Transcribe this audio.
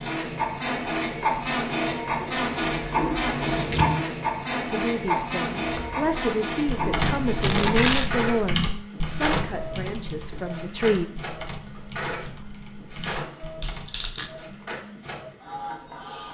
To do these things, blessed is he that cometh in the name of the Lord. Some cut branches from the tree.